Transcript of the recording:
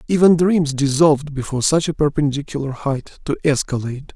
Even dreams dissolved before such a perpendicular height to escalate.